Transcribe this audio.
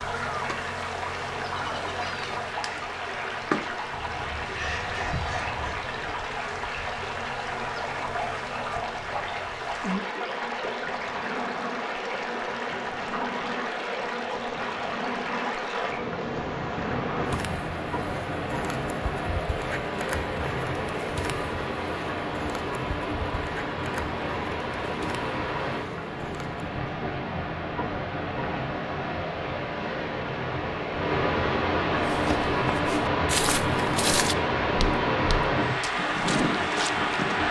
(no speech)